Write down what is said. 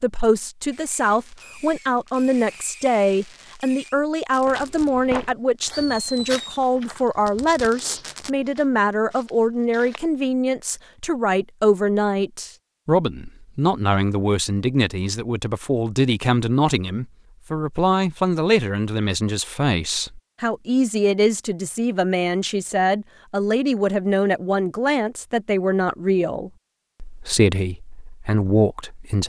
The post to the south went out on the next day, and the early hour of the morning at which the messenger called for our letters made it a matter of ordinary convenience to write overnight. Robin, not knowing the worse indignities that were to befall did he come to Nottingham, for reply flung the letter into the messenger's face. "How easy it is to deceive a man," she said. "A lady would have known at one glance that they were not real," said he, and walked into